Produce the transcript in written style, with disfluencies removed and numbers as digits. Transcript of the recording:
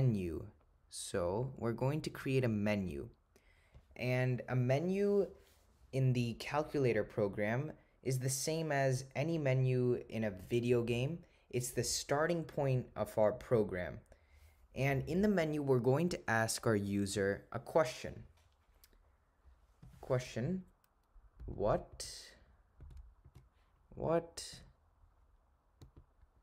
menu. So we're going to create a menu. And a menu in the calculator program is the same as any menu in a video game. It's the starting point of our program. And in the menu, we're going to ask our user a question. What